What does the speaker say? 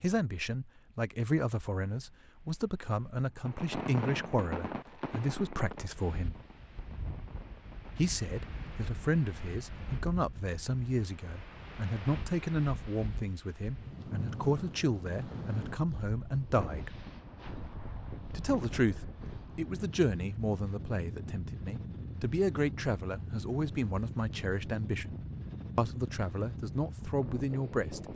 His ambition, like every other foreigner's, was to become an accomplished English quarreller, and this was practice for him. He said that a friend of his had gone up there some years ago, and had not taken enough warm things with him, and had caught a chill there, and had come home and died. To tell the truth, it was the journey more than the play that tempted me. To be a great traveller has always been one of my cherished ambitions. The heart of the traveller does not throb within your breast